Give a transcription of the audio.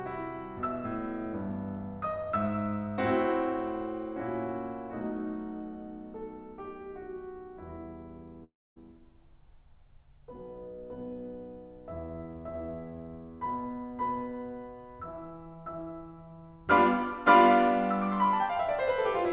(no speech)